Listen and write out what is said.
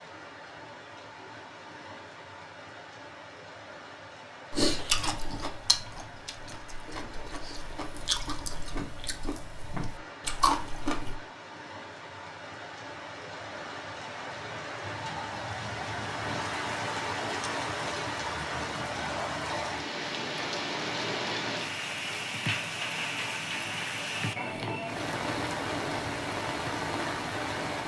(no speech)